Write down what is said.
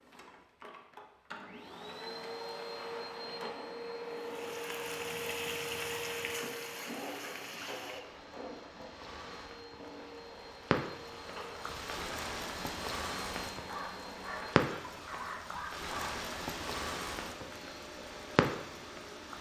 (no speech)